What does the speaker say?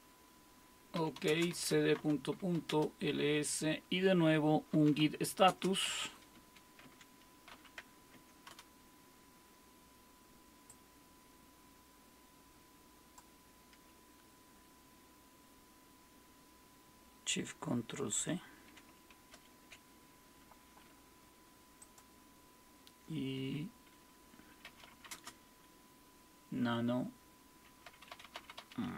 Ok, cd.ls y de nuevo un git status. Shift Control C. Y nano